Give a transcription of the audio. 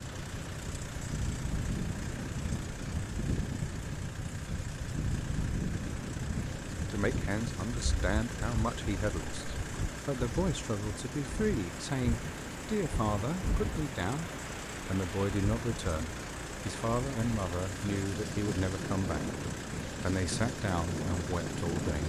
To make Hans understand how much he had lost. But the boy struggled to be free, saying, "Dear father, put me down." And the boy did not return. His father and mother knew that he would never come back, and they sat down and wept all day.